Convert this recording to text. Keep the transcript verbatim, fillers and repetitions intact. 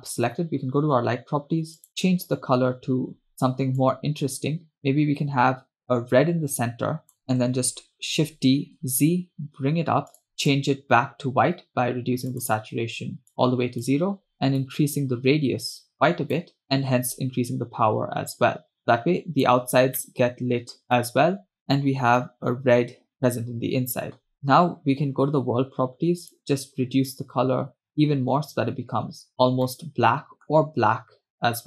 selected, we can go to our light properties, change the color to something more interesting. Maybe we can have a red in the center and then just Shift D, Z, bring it up, change it back to white by reducing the saturation all the way to zero and increasing the radius quite a bit, and hence increasing the power as well. That way the outsides get lit as well, and we have a red present in the inside. Now we can go to the world properties, just reduce the color even more so that it becomes almost black or black as well.